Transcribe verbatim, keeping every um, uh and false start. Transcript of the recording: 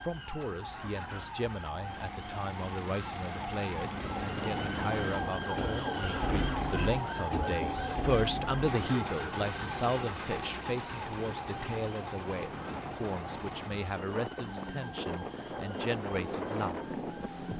From Taurus, he enters Gemini at the time of the rising of the Pleiades, and getting higher above the Earth, he increases the length of the days. First, under the He-Goat lies the southern fish, facing towards the tail of the whale, horns which may have arrested attention and generated love.